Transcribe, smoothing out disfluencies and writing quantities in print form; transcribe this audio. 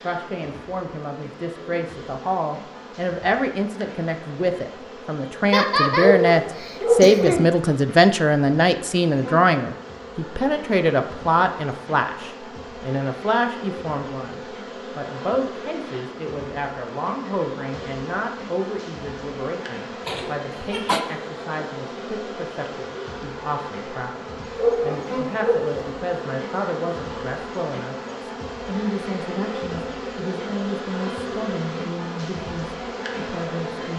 Frustrating informed him of his disgrace at the hall and of every incident connected with it, from the tramp to the baronet, save Miss Middleton's adventure and the night scene in the drawing room. He penetrated a plot in a flash, and in a flash he formed one. But in both cases it was after long hovering and not over-eager deliberation, by the patient exercise of his quick perception, he was often proud. And perhaps it was because my father wasn't dressed well enough. And in this introduction, it is always the most stunning and ridiculous